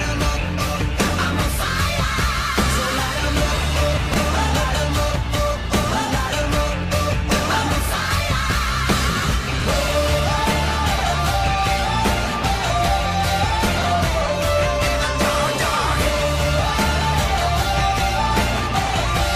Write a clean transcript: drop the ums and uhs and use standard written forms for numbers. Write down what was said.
(no speech)